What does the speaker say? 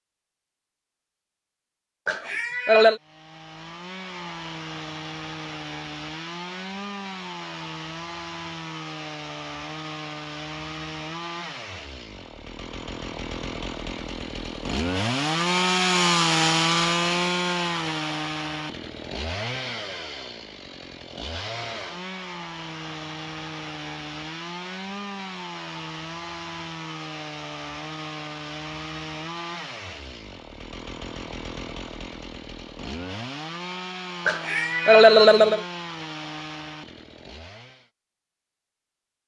La la la la la la.